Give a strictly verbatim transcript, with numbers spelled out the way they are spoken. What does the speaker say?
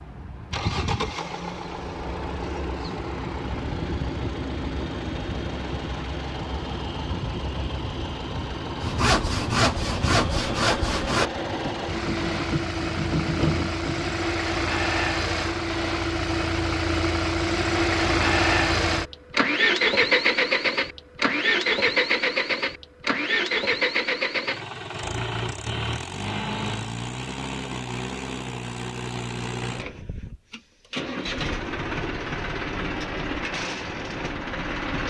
(no speech)